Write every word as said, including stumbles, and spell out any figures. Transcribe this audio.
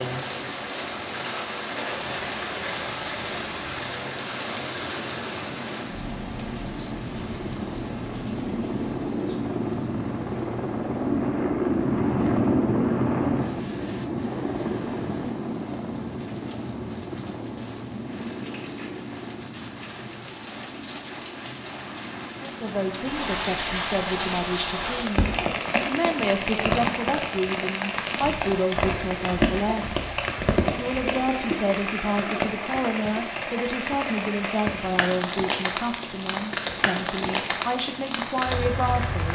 Voting, the text instead which you might wish to see. Men may have picked it up for that reason. I thought books myself for less. You will observe, he said as he passed it to the coroner, that it has certainly been inserted by our unfortunate customer. Company, I should make inquiry about her.